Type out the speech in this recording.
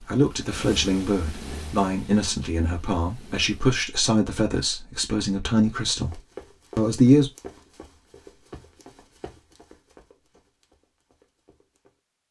I looked at the fledgling bird, lying innocently in her palm, as she pushed aside the feathers, exposing a tiny crystal. Well, as the years